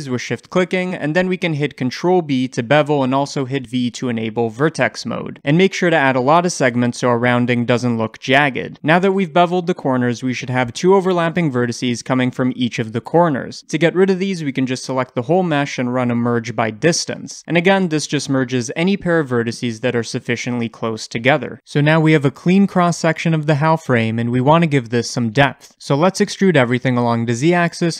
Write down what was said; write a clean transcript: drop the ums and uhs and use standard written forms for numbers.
with shift clicking, and then we can hit Ctrl B to bevel and also hit V to enable vertex mode. And make sure to add a lot of segments so our rounding doesn't look jagged. Now that we've beveled the corners, we should have 2 overlapping vertices coming from each of the corners. To get rid of these, we can just select the whole mesh and run a merge by distance. And again, this just merges any pair of vertices that are sufficiently close together. So now we have a clean cross section of the HAL frame, and we want to give this some depth. So let's extrude everything along the Z-axis